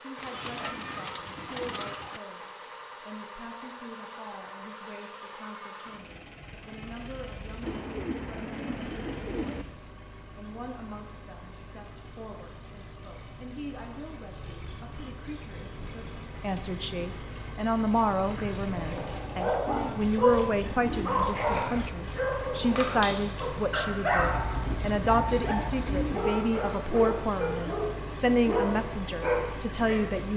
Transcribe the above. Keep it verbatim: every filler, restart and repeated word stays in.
He had dressed himself in pure white clothes, and was passing through the hall on his way to the council chamber, when a number of young men suddenly, and one amongst them stepped forward and spoke. Indeed, I will wed thee, a pretty creature is the good, answered she, and on the morrow they were married. And when you were away fighting in distant countries, she decided what she would do, and adopted in secret the baby of a poor quarryman, sending a messenger to tell you that you